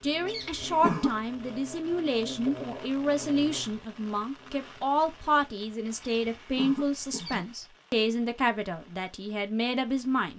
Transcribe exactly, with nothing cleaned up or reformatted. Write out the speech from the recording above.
During a short time, the dissimulation or irresolution of Ma kept all parties in a state of painful suspense. Days in the capital that he had made up his mind.